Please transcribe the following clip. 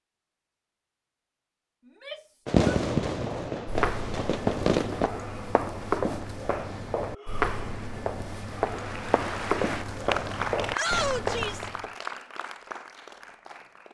(no speech)